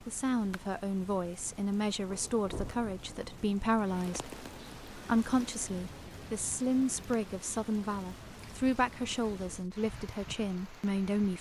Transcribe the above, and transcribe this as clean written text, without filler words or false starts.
The sound of her own voice in a measure restored the courage that had been paralyzed. Unconsciously, this slim sprig of southern valor threw back her shoulders and lifted her chin, remained only